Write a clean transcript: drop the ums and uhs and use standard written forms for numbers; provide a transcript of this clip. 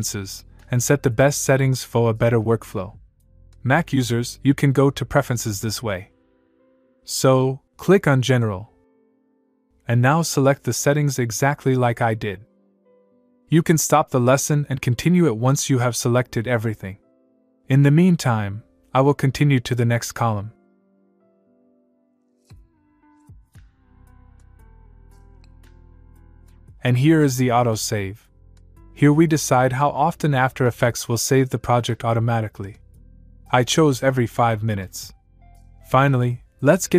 and set the best settings for a better workflow. Mac users, you can go to Preferences this way. So, click on General. And now select the settings exactly like I did. You can stop the lesson and continue it once you have selected everything. In the meantime, I will continue to the next column. And here is the autosave. Here we decide how often After Effects will save the project automatically. I chose every 5 minutes. Finally, let's get